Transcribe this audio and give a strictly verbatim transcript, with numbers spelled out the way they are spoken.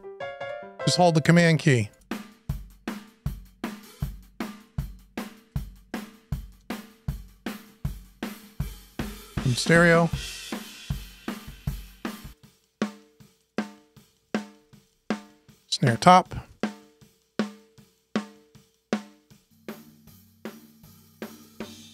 Just hold the command key. And stereo. Snare top.